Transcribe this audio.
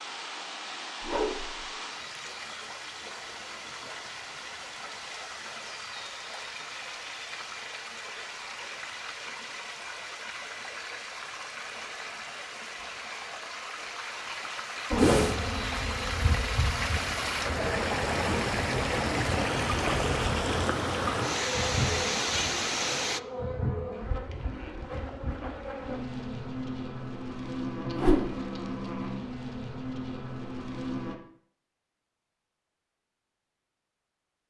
(no speech)